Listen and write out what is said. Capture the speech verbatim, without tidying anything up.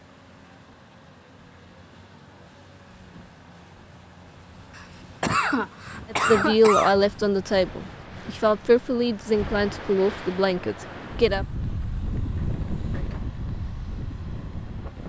It's the deal I left on the table. He felt fearfully disinclined to pull off the blanket. Get up.